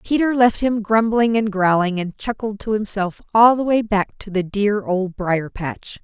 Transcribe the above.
Peter left him grumbling and growling and chuckled to himself all the way back to the dear old briar patch.